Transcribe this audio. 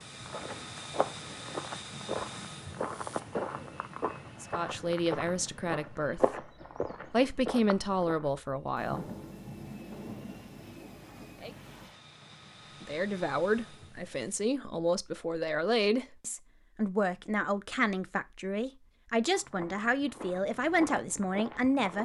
Scotch lady of aristocratic birth. Life became intolerable for a while. They're devoured, I fancy, almost before they are laid. And work in that old canning factory. I just wonder how you'd feel if I went out this morning and never